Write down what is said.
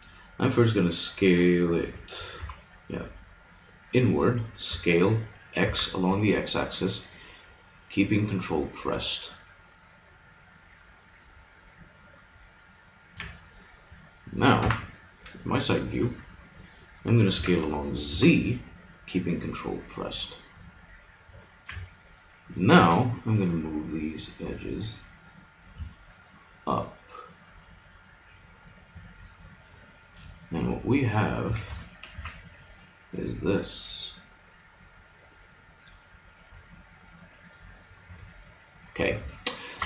I'm first going to scale it inward, scale X along the X-axis, keeping Control pressed. Now, in my side view, I'm going to scale along Z, keeping Control pressed. Now, I'm going to move these edges up. And what we have is this. Okay.